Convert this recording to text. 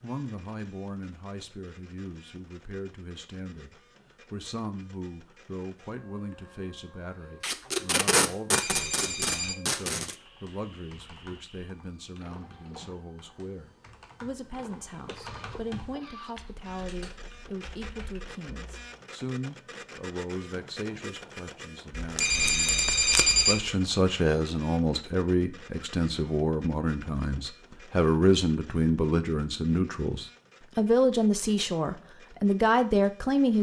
Among the high-born and high-spirited youths who repaired to his standard were some who, though quite willing to face a battery, were not all the choice to deny themselves the luxuries with which they had been surrounded in Soho Square. It was a peasant's house, but in point of hospitality, it was equal to a king's. Soon arose vexatious questions of maritime law. Questions such as, in almost every extensive war of modern times, have arisen between belligerents and neutrals. A village on the seashore, and the guide there claiming his